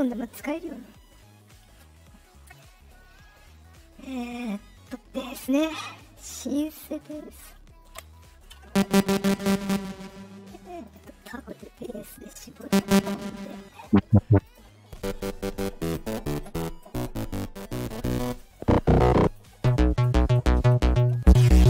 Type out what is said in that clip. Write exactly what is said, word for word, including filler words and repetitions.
今度も使えるように。えーっとですね、シンセベース。えーっと、タブでベースで絞り込んで。